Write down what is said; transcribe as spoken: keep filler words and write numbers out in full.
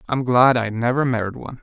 I'm glad I never married one.